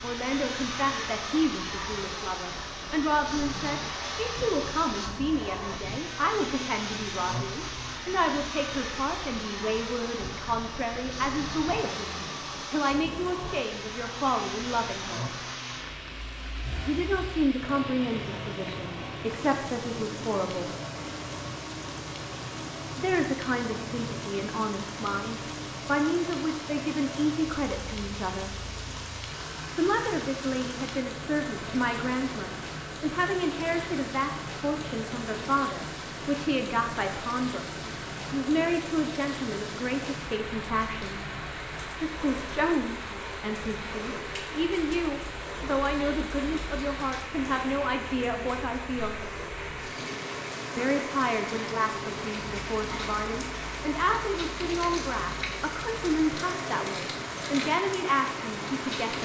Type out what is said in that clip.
Orlando confessed that he was the foolish lover, and Rosalind said, "If you will come and see me every day, I will pretend to be Rosalind, and I will take her part and be wayward and contrary, as is the way of women, till I make you ashamed of your folly in loving her." He did not seem to comprehend his position, except that it was horrible. There is a kind of sympathy in honest minds, by means of which they give an easy credit to each other. The mother of this lady had been a servant to my grandmother, and having inherited a vast fortune from her father, which he had got by pawnbroking, was married to a gentleman of great estate and fashion. "Mistress Jones," answered she, "even you, though I know the goodness of your heart, can have no idea of what I feel." Very tired when at last they came to the forest of Arden, and as they were sitting on the grass, a countryman passed that way, and Ganymede asked him if he could get